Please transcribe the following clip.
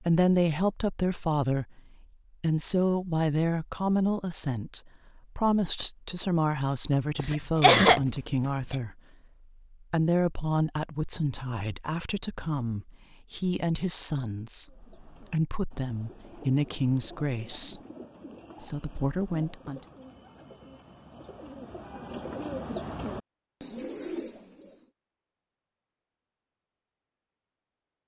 and then they helped up their father, and so by their communal assent promised to Sir Marhaus never to be foes unto King Arthur. And thereupon at Whitsuntide after to come, he and his sons, and put them in the king's grace. So the porter went unto